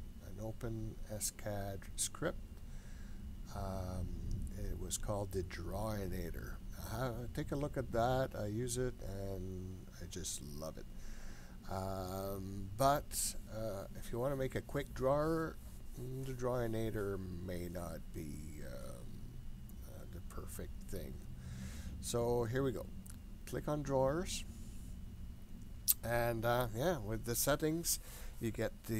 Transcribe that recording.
an OpenSCAD script. It was called the Drawinator. Take a look at that. I use it and I just love it. But if you want to make a quick drawer, the Drawinator may not be the perfect thing. So here we go. Click on Drawers, and yeah, with the settings you get the